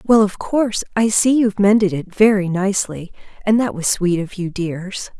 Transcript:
Well, of course, I see you've mended it very nicely, and that was sweet of you, dears.